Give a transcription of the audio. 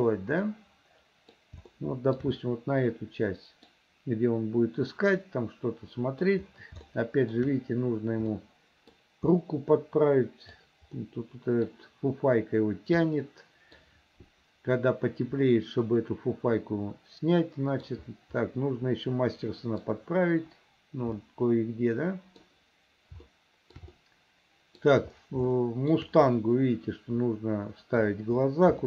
Да? Вот, допустим, вот на эту часть, где он будет искать, там что-то смотреть. Опять же, видите, нужно ему руку подправить. Тут этот фуфайка его тянет. Когда потеплеет, чтобы эту фуфайку снять, значит, так, нужно еще Мастерсона подправить. Ну, кое-где, да? Так, в Мустангу видите, что нужно ставить глаза.